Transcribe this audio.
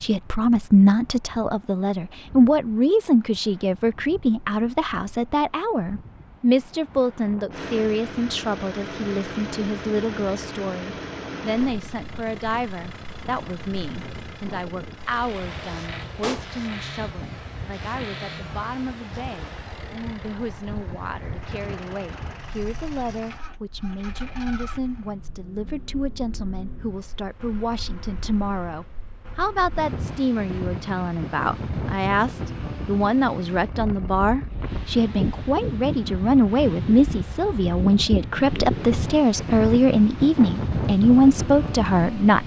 She had promised not to tell of the letter, and what reason could she give for creeping out of the house at that hour? Mr. Fulton looked serious and troubled as he listened to his little girl's story. Then they sent for a diver. That was me, and I worked hours down there, hoisting and shoveling, like I was at the bottom of the bay. There was no water to carry the weight. Here is a letter which Major Anderson once delivered to a gentleman who will start for Washington tomorrow." "How about that steamer you were telling about?" I asked. "The one that was wrecked on the bar?" She had been quite ready to run away with Missy Sylvia when she had crept up the stairs earlier in the evening. Anyone spoke to her, not